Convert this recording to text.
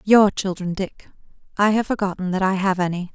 Your children, Dick. I have forgotten that I have any.